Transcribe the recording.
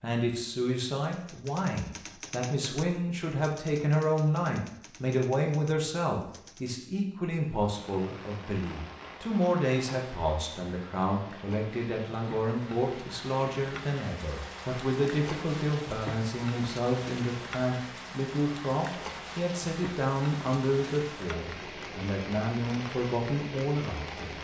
And if suicide, why? That Miss Wynn should have taken her own life, made away with herself, is equally impossible of belief. 2 more days have passed, and the crowd collected at Llangorren Court is larger than ever. But with the difficulty of balancing himself in the cramped little craft, he had set it down under the fall, and had landing forgotten all about it.